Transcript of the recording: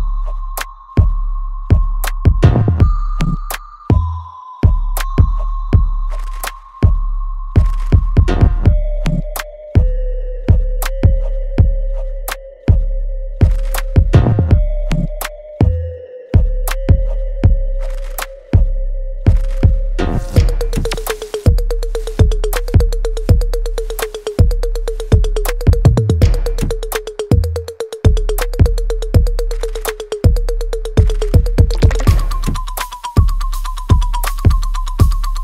(no speech)